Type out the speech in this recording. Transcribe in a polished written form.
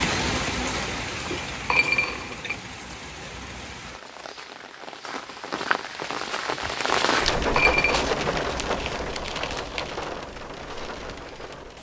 (no speech)